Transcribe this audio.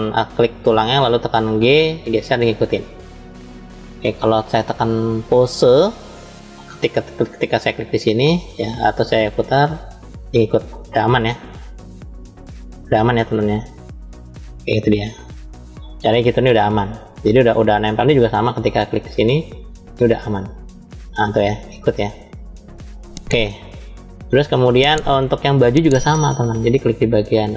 klik tulangnya lalu tekan G, geser dan ikutin. Oke, kalau saya tekan pause ketika saya klik di sini ya, atau saya putar ikut, udah aman ya, teman-teman ya. Oke, itu dia. Caranya gitu nih, udah aman. Jadi udah nempel. Ini juga sama, ketika klik di sini ini udah aman. Nah, tuh ya, ikut ya. Oke. Terus kemudian untuk yang baju juga sama, teman. Jadi klik di bagian